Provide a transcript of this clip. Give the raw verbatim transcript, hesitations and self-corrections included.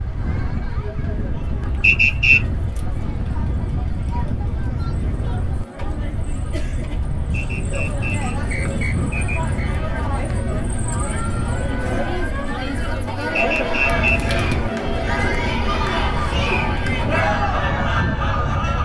(no speech)